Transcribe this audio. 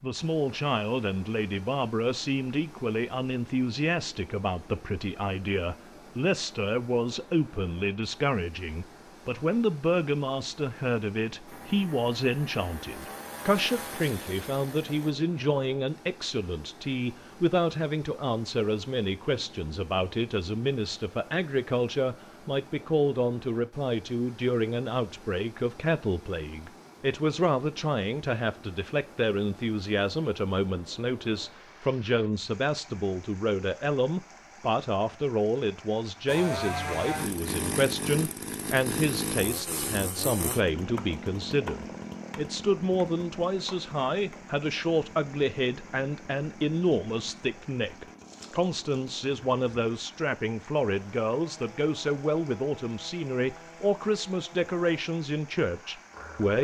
The small child and Lady Barbara seemed equally unenthusiastic about the pretty idea. Leicester was openly discouraging, but when the burgomaster heard of it, he was enchanted. Cushat Prinkly found that he was enjoying an excellent tea without having to answer as many questions about it as a Minister for Agriculture might be called on to reply to during an outbreak of cattle plague. It was rather trying to have to deflect their enthusiasm at a moment's notice from Joan Sebastable to Rhoda Ellam, but after all it was James's wife who was in question, and his tastes had some claim to be considered. It stood more than twice as high, had a short ugly head and an enormous thick neck. Constance is one of those strapping florid girls that go so well with autumn scenery or Christmas decorations in church, where